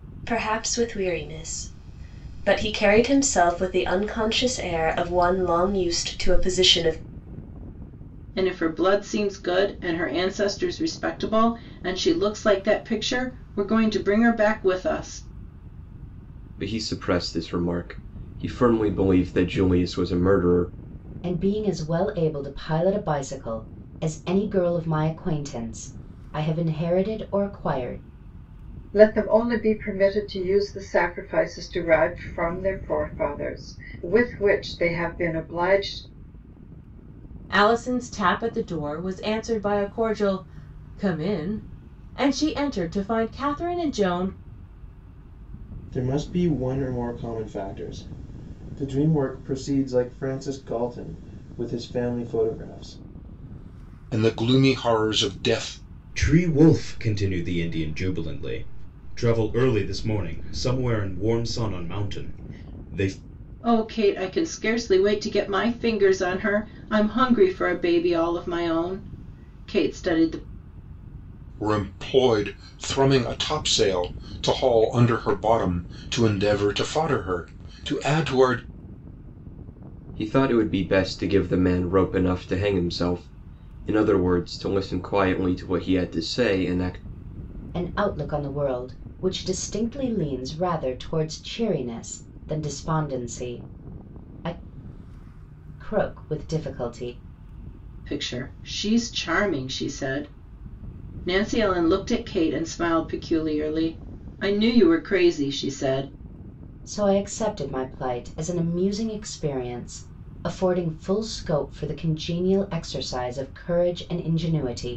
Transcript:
perhaps with weariness; but he carried himself with the unconscious air of one long used to a position of. And if her blood seems good and her ancestors respectable and she looks like that picture, we're going to bring her back with us. But he suppressed this remark. He firmly believed that Julius was a murderer. And being as well able to pilot a bicycle as any girl of my acquaintance, I have inherited or acquired. Let them only be permitted to use the sacrifices derived from their forefathers, with which they have been obliged. Allison's tap at the door was answered by a cordial, "Come in," and she entered to find Catherine and Joan. There must be one or more common factors. The dream work proceeds like Francis Galton with his family photographs. And the gloomy horrors of death. Tree Wolf, continued the Indian jubilantly, traveled early this morning, somewhere in warm sun on mountain. Oh, Kate, I can scarcely wait to get my fingers on her. I'm hungry for a baby all of my own. Kate studied the. Were employed thrumming a topsail to haul under her bottom, to endeavor to fodder her, to add to our. He thought it would be best to give the man rope enough to hang himself. In other words, to listen quietly to what he had to say and act. An outlook on the world which distinctly leans rather towards cheeriness than despondency. I croak with difficulty. Picture. She's charming, she said. Nancy Ellen looked at Kate and smiled peculiarly. I knew you were crazy, she said. So I accepted my plight as an amusing experience, affording full scope for the congenial exercise of courage and ingenuity.